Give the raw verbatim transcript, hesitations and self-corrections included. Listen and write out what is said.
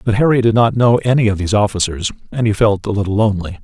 But Harry did not know any of these officers, and he felt a little lonely.